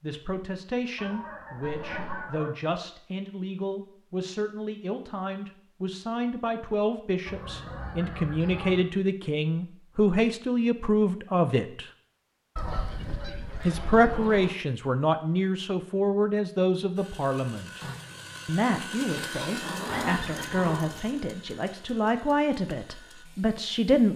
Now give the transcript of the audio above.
This protestation, which, though just and legal, was certainly ill-timed, was signed by 12 bishops and communicated to the king, who hastily approved of it. His preparations were not near so forward as those of the Parliament. That, you would say, after a girl has fainted, she likes to lie quiet a bit. But she didn't